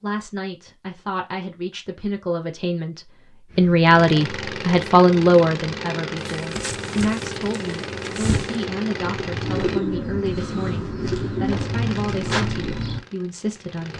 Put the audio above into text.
Last night, I thought I had reached the pinnacle of attainment. In reality, I had fallen lower than ever before. Max told me, both he and the doctor telephoned me early this morning, that in spite of all they said to you, you insisted on